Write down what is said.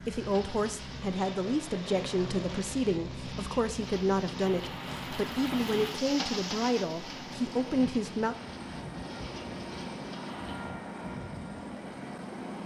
If the old horse had had the least objection to the proceeding, of course he could not have done it. But even when it came to the bridle, he opened his mouth.